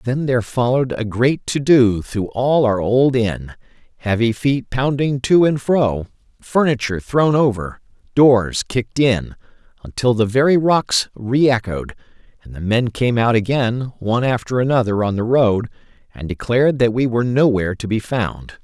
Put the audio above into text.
Then there followed a great to-do through all our old inn, heavy feet pounding to and fro, furniture thrown over, doors kicked in, until the very rocks re-echoed, and the men came out again, one after another, on the road, and declared that we were nowhere to be found.